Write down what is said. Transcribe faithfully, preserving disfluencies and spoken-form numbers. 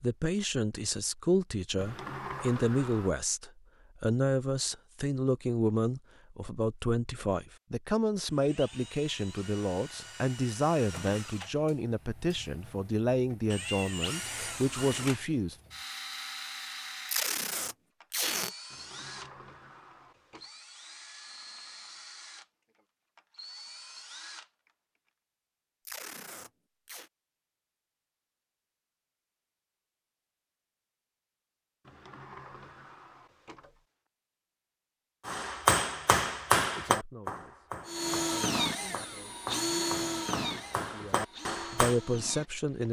The patient is a schoolteacher in the Middle West, a nervous, thin-looking woman of about twenty-five. The Commons made application to the Lords and desired them to join in a petition for delaying the adjournment, which was refused. By a perception in